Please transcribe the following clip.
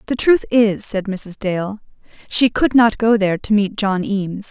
"The truth is," said Mrs. Dale, "she could not go there to meet John Eames.